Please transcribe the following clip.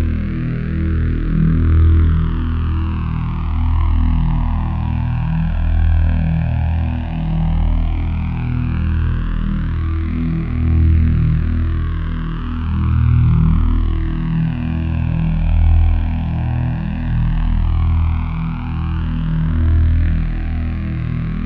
(no speech)